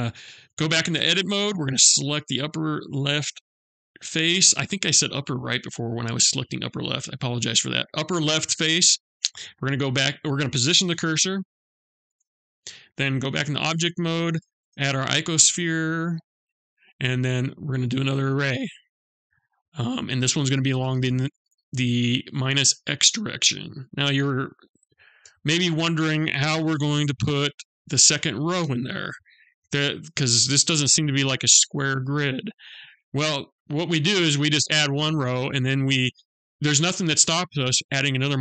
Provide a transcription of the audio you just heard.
go back into edit mode. We're going to select the upper left face. I think I said upper right before when I was selecting upper left. I apologize for that. Upper left face. We're going to go back. We're going to position the cursor. Then go back into object mode, add our icosphere, and then we're going to do another array. And this one's going to be along the minus X direction. Now you're maybe wondering how we're going to put the second row in there, because this doesn't seem to be like a square grid. Well, what we do is we just add one row, and then there's nothing that stops us adding another